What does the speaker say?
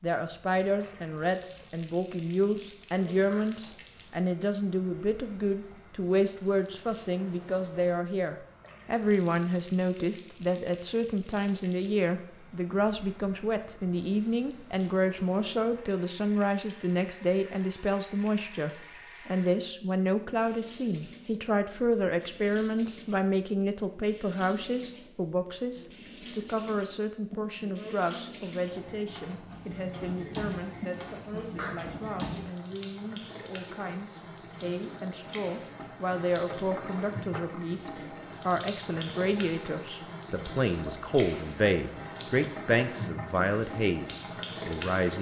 There are spiders and rats and bulky mules and Germans, and it doesn't do a bit of good to waste words fussing because they are here. Everyone has noticed that at certain times in the year the grass becomes wet in the evening and grows more so till the sun rises the next day and dispels the moisture, and this when no cloud is seen. He tried further experiments by making little paper houses or boxes to cover a certain portion of grass or vegetation. It has been determined that supposes like grass and green leaves of all kinds, hay and straw, while they are poor conductors of heat, are excellent radiators. The plain was cold and vague. Great banks of violet haze were rising